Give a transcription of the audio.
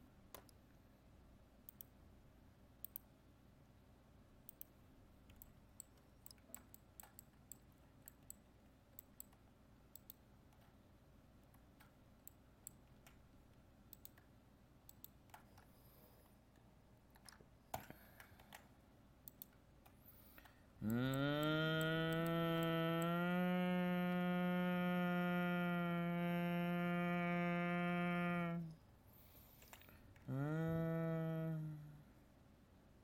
(no speech)